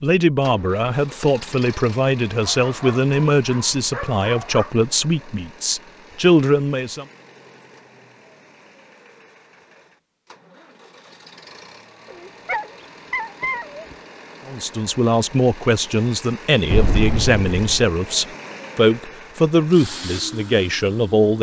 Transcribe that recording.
Lady Barbara had thoughtfully provided herself with an emergency supply of chocolate sweetmeats. Children may some... Constance will ask more questions than any of the examining seraphs. Folk for the ruthless negation of all